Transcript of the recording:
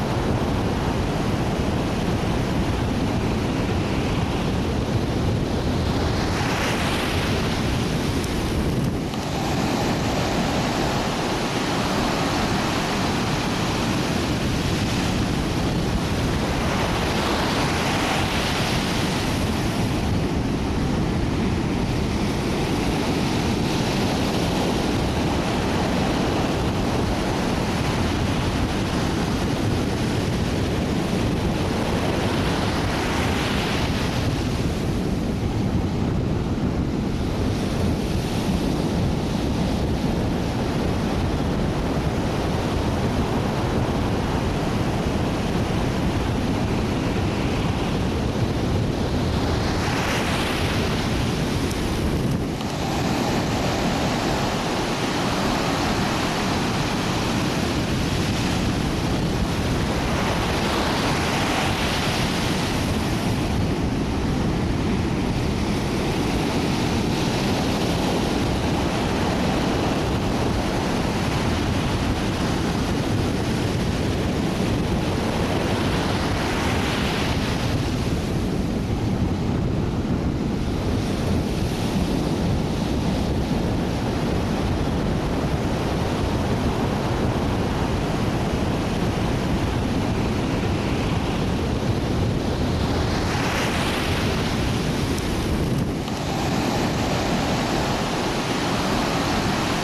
(no speech)